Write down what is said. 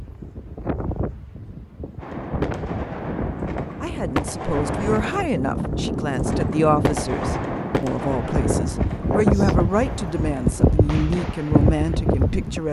I hadn't supposed we were high enough. She glanced at the officers. War of all places, where you have a right to demand something unique and romantic and picturesque.